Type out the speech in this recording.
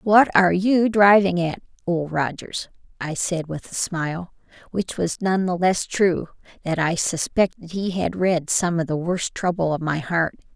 "What are you driving at, Old Rogers?" I said with a smile, which was none the less true that I suspected he had read some of the worst trouble of my heart